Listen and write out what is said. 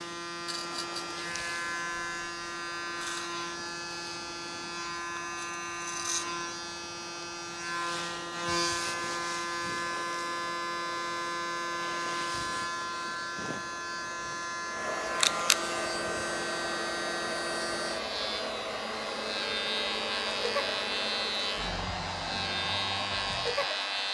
(no speech)